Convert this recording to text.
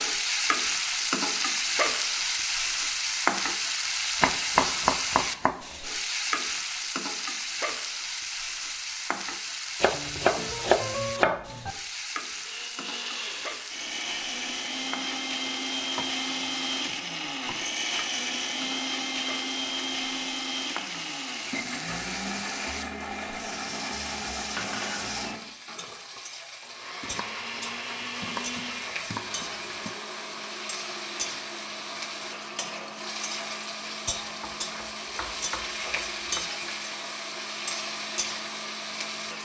(no speech)